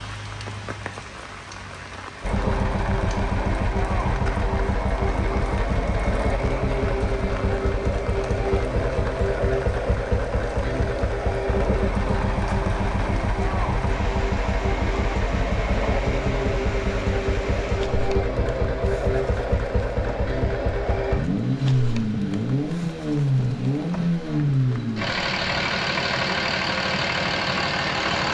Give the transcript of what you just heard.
(no speech)